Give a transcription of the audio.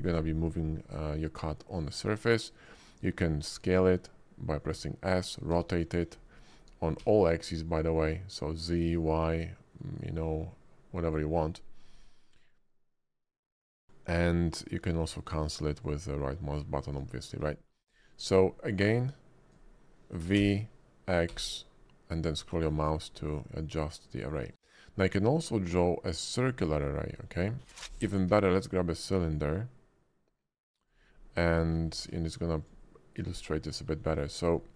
you're gonna be moving your cut on the surface. You can scale it by pressing S, rotate it on all axes, by the way, so Z, Y, you know, whatever you want. And you can also cancel it with the right mouse button, obviously, right? So again, V, X, and then scroll your mouse to adjust the array. Now you can also draw a circular array, okay? Even better, let's grab a cylinder, and it's gonna illustrate this a bit better. So